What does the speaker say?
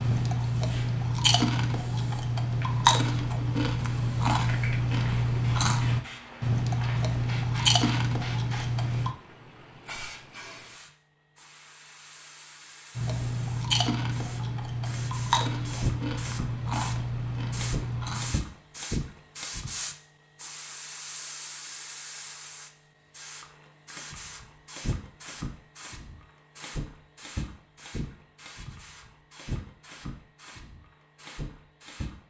(no speech)